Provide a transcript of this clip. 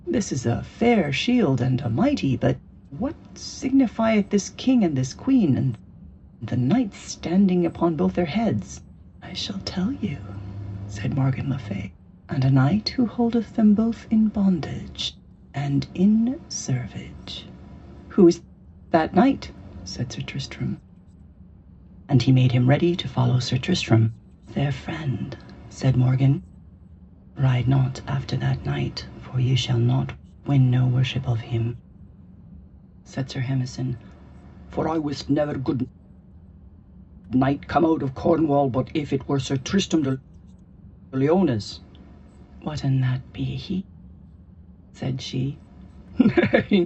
This is a fair shield and a mighty, but what signifieth this king and this queen, and the knights standing upon both their heads? I shall tell you, said Morgan le Fay, and a knight who holdeth them both in bondage and in servage. Who is that knight? Said Sir Tristram. And he made him ready to follow Sir Tristram. Fair friend, said Morgan, ride not after that knight, for ye shall not win no worship of him. Said Sir Hemison, for I wist never good knight come out of Cornwall, but if it were Sir Tristram de Lyones. What an that be he? Said she. Nay,